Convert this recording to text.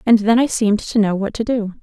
and then I seemed to know what to do.